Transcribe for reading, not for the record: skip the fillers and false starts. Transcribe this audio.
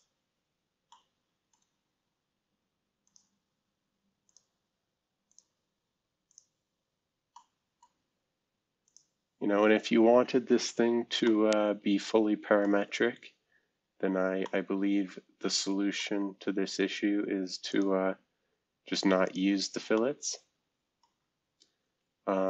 You know, and if you wanted this thing to be fully parametric, then I believe the solution to this issue is to just not use the fillets.